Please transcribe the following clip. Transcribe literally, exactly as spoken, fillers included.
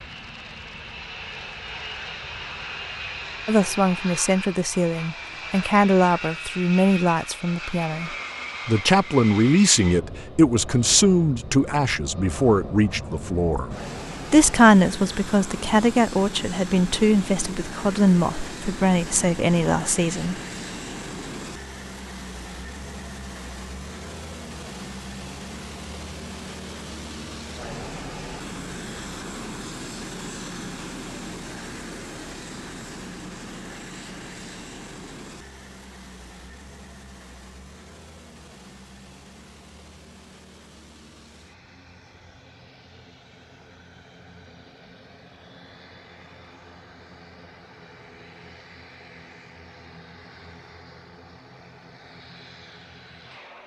Others swung from the centre of the ceiling and candelabra threw many lights from the piano. The chaplain releasing it, it was consumed to ashes before it reached the floor. This kindness was because the Kattegat orchard had been too infested with codlin moth for Granny to save any last season.